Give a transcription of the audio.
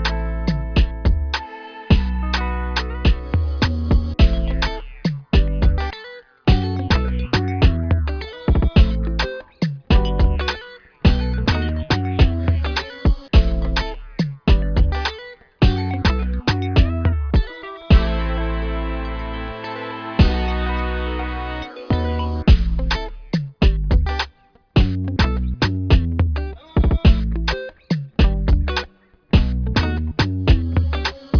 (no speech)